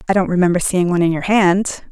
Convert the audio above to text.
I don't remember seeing one in your hand.